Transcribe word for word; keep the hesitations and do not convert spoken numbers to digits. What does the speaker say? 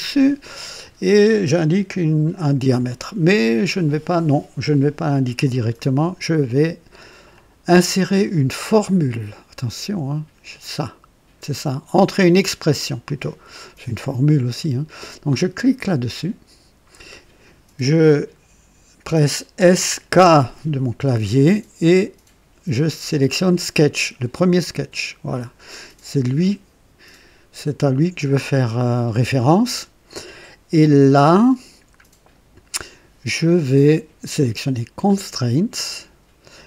et j'indique une, un diamètre. Mais je ne vais pas, non, je ne vais pas indiquer directement, je vais insérer une formule. Attention, hein, ça, c'est ça, entrer une expression plutôt. C'est une formule aussi. Hein. Donc je clique là-dessus, je presse S K de mon clavier et je sélectionne Sketch, le premier sketch. Voilà, c'est lui, c'est à lui que je veux faire euh, référence. Et là, je vais sélectionner Constraints